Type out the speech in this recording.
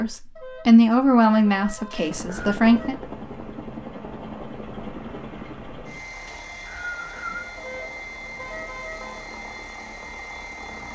In the overwhelming mass of cases, the